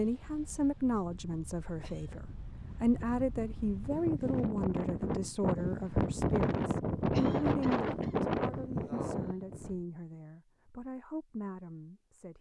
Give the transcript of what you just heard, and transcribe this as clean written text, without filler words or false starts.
Many handsome acknowledgments of her favor, and added that he very little wondered at the disorder of her spirits, including that he was heartily concerned at seeing her there. "But I hope, madam," said